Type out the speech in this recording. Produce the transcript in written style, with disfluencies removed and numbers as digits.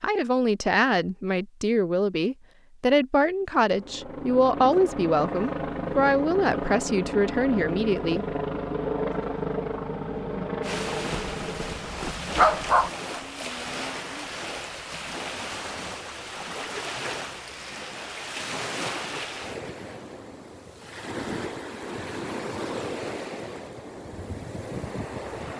I have only to add, my dear Willoughby, that at Barton Cottage you will always be welcome, for I will not press you to return here immediately.